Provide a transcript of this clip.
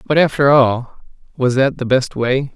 But after all, was that the best way?